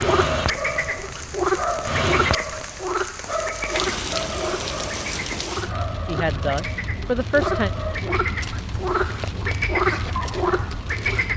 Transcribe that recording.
He had thus, for the first time,